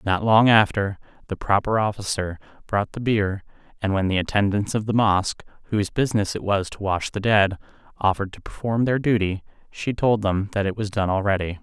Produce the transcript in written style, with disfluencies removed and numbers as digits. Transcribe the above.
Not long after, the proper officer brought the bier, and when the attendants of the mosque, whose business it was to wash the dead, offered to perform their duty, she told them that it was done already.